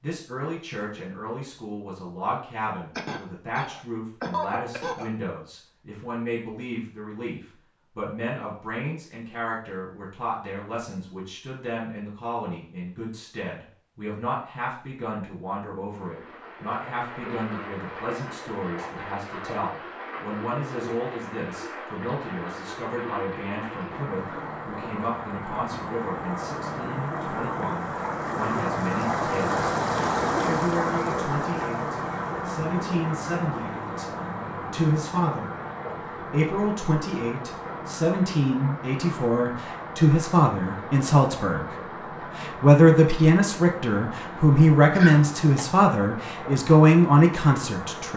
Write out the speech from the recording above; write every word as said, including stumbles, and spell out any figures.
This early church and early school was a log cabin with a thatched roof and latticed windows, if one may believe the relief, but men of brains and character were taught there lessons which stood them in the colony in good stead. We have not half begun to wander over it, not half begun to hear the pleasant stories it has to tell. When one is as old as this, for Milton was discovered by a band from Plymouth who came up the Neponset River in sixteen twenty-one, one has many tales. February twenty-eighth, seventeen seventy-eight, to his father. April twenty-eighth, seventeen eighty-four, to his father in Salzburg. Whether the pianist Richter, whom he recommends to his father, is going on a concert trip.